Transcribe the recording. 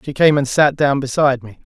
She came and sat down beside me.